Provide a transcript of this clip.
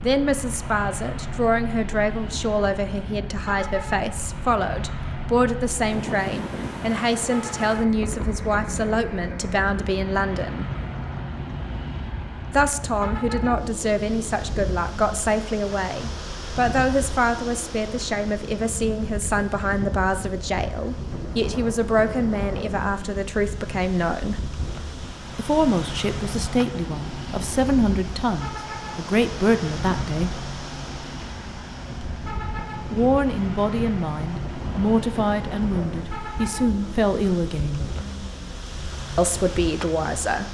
Then Mrs. Sparsit, drawing her draggled shawl over her head to hide her face, followed, boarded the same train, and hastened to tell the news of his wife's elopement to Bounderby in London. Thus Tom, who did not deserve any such good luck, got safely away, but though his father was spared the shame of ever seeing his son behind the bars of a jail, yet he was a broken man ever after the truth became known. The foremost ship was a stately one, of 700 tons, a great burden of that day. Worn in body and mind, mortified and wounded, he soon fell ill again. Else would be the wiser.